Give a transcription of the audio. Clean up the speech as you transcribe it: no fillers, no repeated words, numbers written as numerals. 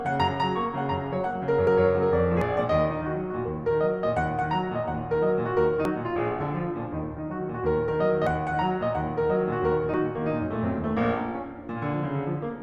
(no speech)